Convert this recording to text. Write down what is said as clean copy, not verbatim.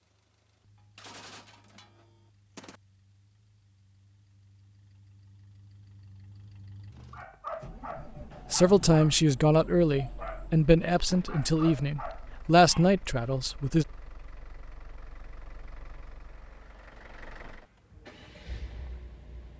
Several times she has gone out early and been absent until evening. Last night Traddles, with his